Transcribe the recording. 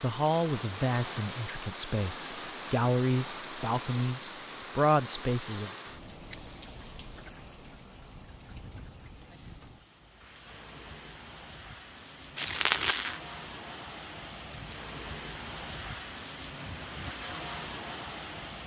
The hall was a vast and intricate space. Galleries, balconies, broad spaces of